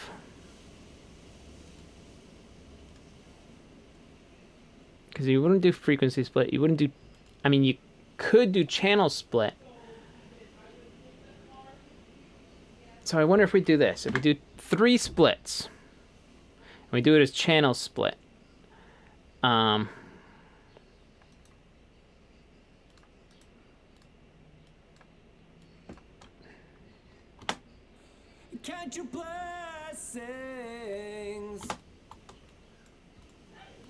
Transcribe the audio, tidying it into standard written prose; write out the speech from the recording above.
Because you wouldn't do frequency split. You wouldn't do... I mean, you could do channel split. So I wonder if we do this. If we do 3 splits, and we do it as channel split. Count your blessings.